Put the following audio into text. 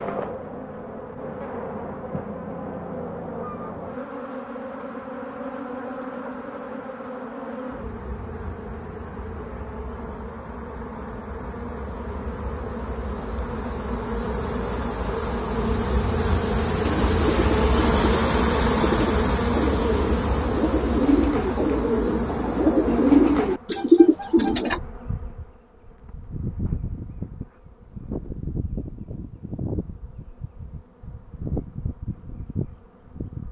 (no speech)